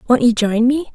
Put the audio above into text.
Won't you join me?